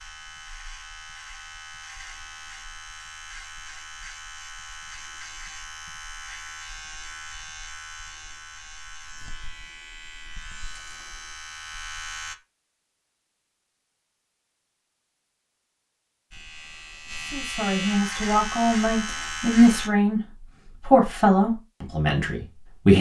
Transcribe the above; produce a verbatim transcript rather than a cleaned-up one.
Sorry he has to walk all night in this rain. Poor fellow. Complimentary.